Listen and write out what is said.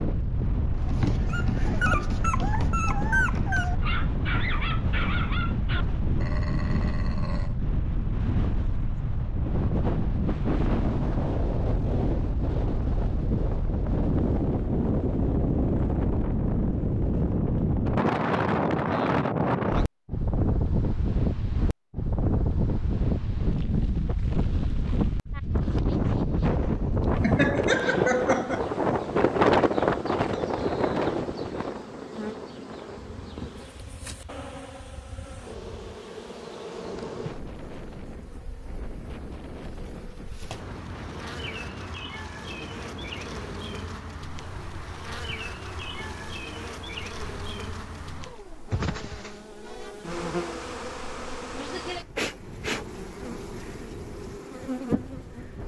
(no speech)